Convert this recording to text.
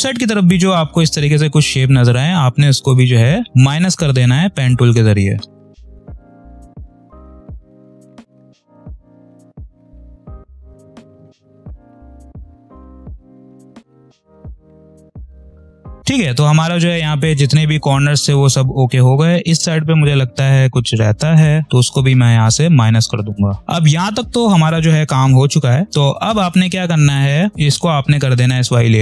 Side की तरफ भी जो आपको इस तरीके से कुछ शेप नजर आए, आपने इसको भी जो है माइनस कर देना है पेन टूल के जरिए। ठीक है, तो हमारा जो है यहाँ पे जितने भी कॉर्नर्स थे वो सब ओके हो गए। इस साइड पे मुझे लगता है कुछ रहता है, तो उसको भी मैं यहाँ से माइनस कर दूंगा। अब यहाँ तक तो हमारा जो है काम हो चुका है। तो अब आपने क्या करना है, इसको आपने कर देना है इस वाली